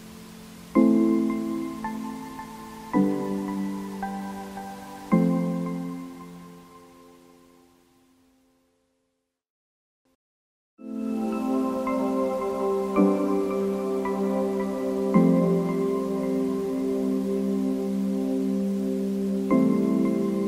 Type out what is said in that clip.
(no speech)